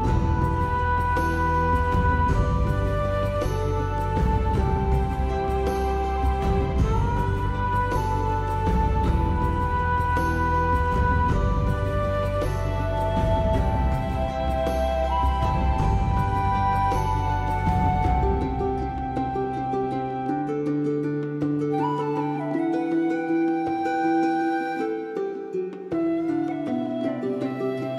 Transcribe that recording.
(no speech)